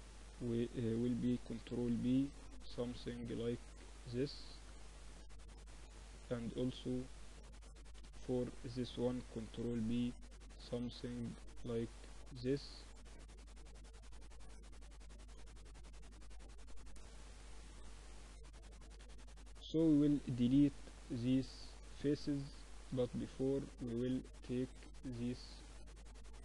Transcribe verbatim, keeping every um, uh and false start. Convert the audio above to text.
will be control B something like this, and also for this one control B something like this. So we will delete these faces, but before we will take this